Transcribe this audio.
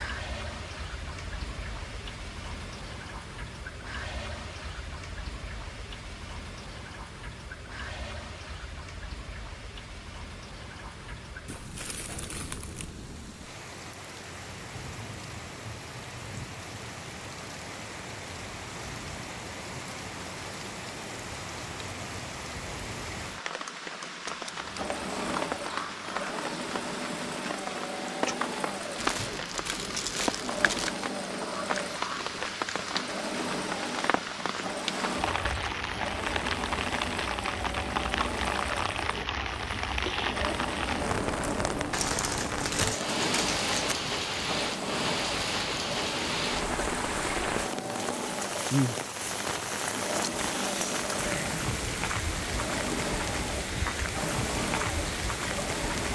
(no speech)